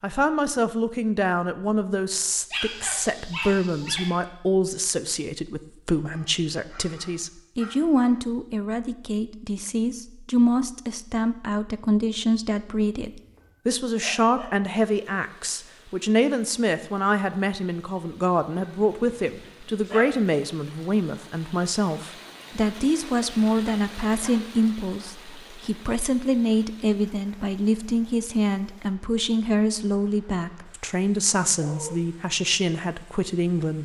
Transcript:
I found myself looking down at one of those thick-set Burmans whom I always associated with Fu Manchu's activities. If you want to eradicate disease, you must stamp out the conditions that breed it. This was a sharp and heavy axe, which Nathan Smith, when I had met him in Covent Garden, had brought with him, to the great amazement of Weymouth and myself. That this was more than a passing impulse, he presently made evident by lifting his hand and pushing her slowly back. Trained assassins, the Hashishin had quitted England